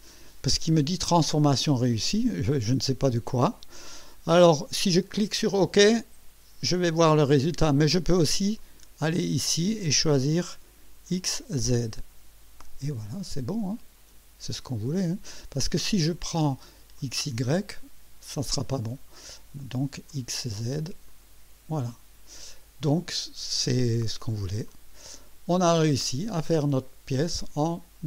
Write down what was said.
parce qu'il me dit transformation réussie, je ne sais pas de quoi. Alors si je clique sur OK, je vais voir le résultat, mais je peux aussi aller ici et choisir XZ. Et voilà, c'est bon, hein, c'est ce qu'on voulait, hein, parce que si je prends XY, ça ne sera pas bon. Donc XZ, voilà. Donc c'est ce qu'on voulait. On a réussi à faire notre pièce en